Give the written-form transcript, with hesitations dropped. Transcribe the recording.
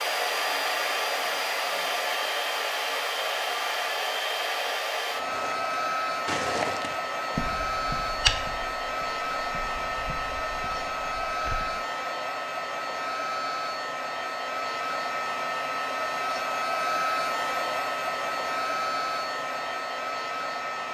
(no speech)